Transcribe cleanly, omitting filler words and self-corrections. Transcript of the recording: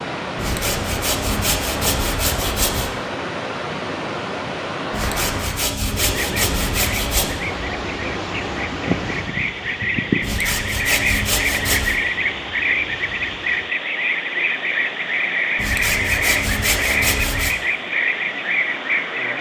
(no speech)